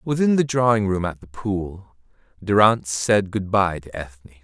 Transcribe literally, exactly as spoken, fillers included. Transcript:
Within the drawing-room at the pool, Durrance said goodbye to Ethne.